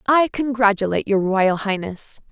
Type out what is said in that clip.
I congratulate your Royal Highness.